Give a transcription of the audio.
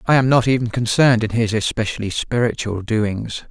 I am not even concerned in his especially spiritual doings.